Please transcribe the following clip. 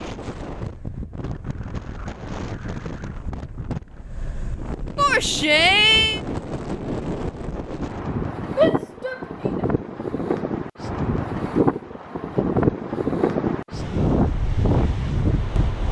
For shame!